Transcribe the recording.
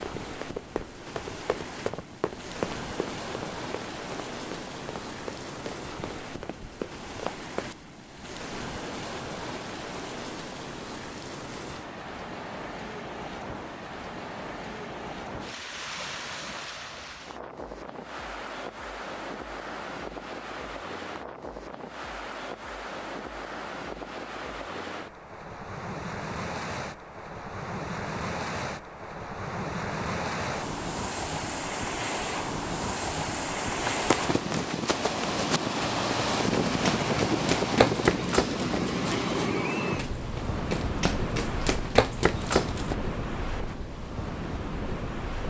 (no speech)